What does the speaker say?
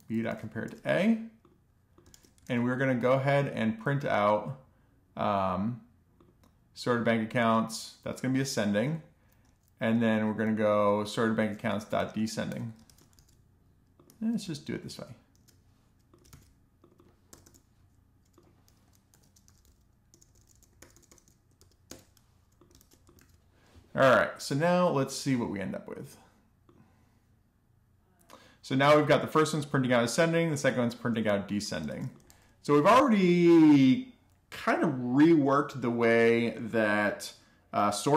B dot compared to A. And we're going to go ahead and print out sorted bank accounts. That's going to be ascending. And then we're going to go sorted bank accounts dot descending. And let's just do it this way. All right, so now let's see what we end up with. So now we've got the first one's printing out ascending, the second one's printing out descending. So we've already kind of reworked the way that sort